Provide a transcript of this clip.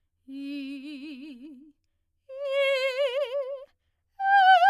(no speech)